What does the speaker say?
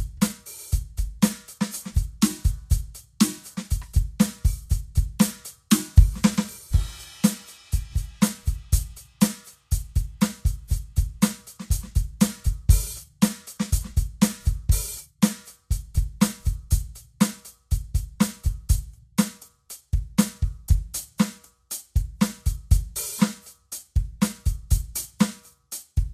(no speech)